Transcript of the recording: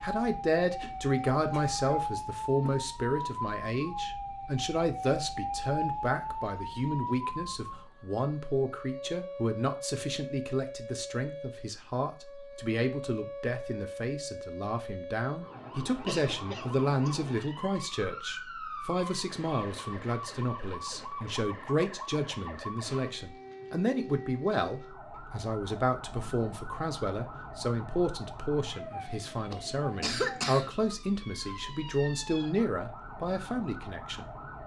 Had I dared to regard myself as the foremost spirit of my age, and should I thus be turned back by the human weakness of one poor creature who had not sufficiently collected the strength of his heart to be able to look death in the face and to laugh him down? He took possession of the lands of Little Christchurch, 5 or 6 miles from Gladstonopolis, and showed great judgment in the selection. And then it would be well, as I was about to perform for Crasweller so important a portion of his final ceremony, our close intimacy should be drawn still nearer by a family connection.